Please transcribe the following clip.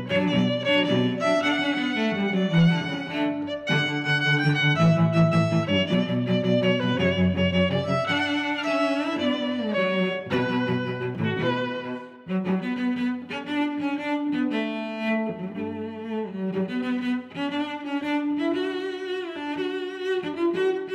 (no speech)